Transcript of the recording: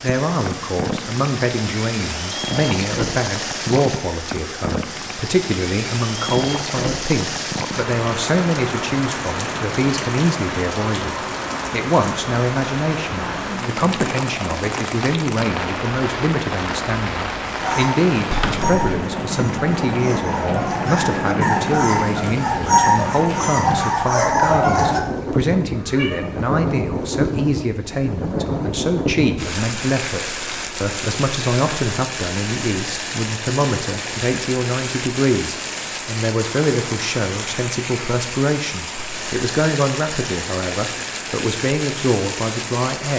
There are, of course, among bedding geraniums, many of a bad, raw quality of colour, particularly among cold, hard pinks, but there are so many to choose from that these can easily be avoided. It wants no imagination. The comprehension of it is within the range of the most limited understanding. Indeed, its prevalence for some 20 years or more must have had a deteriorating influence on the whole class of private gardeners, presenting to them an ideal so easy of attainment and so cheap of mental effort, as much as I often have done in the East with the thermometer at 80 or 90 degrees, and there was very little show of sensible perspiration. It was going on rapidly, however, but was being absorbed by the dry air